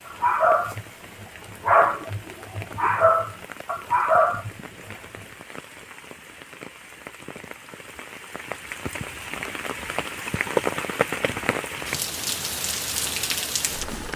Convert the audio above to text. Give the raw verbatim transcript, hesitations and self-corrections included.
(no speech)